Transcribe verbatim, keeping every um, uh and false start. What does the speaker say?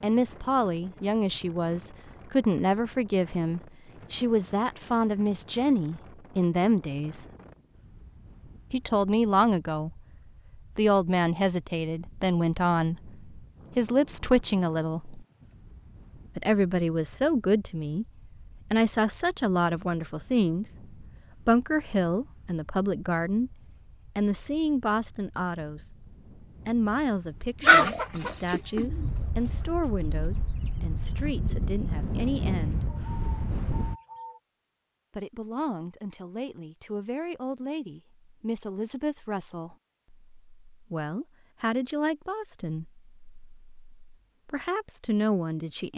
And Miss Polly, young as she was, couldn't never forgive him, she was that fond of Miss Jenny in them days. She told me long ago." The old man hesitated, then went on, his lips twitching a little. "But everybody was so good to me, and I saw such a lot of wonderful things. Bunker Hill and the Public Garden and the Seeing Boston autos, and miles of pictures and statues and store windows and streets that didn't have any end. But it belonged until lately to a very old lady, Miss Elizabeth Russell." "Well, how did you like Boston?" Perhaps to no one did she